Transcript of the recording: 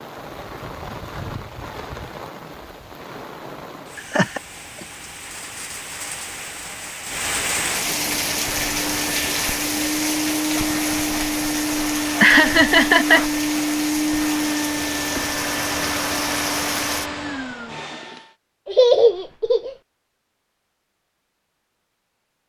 (no speech)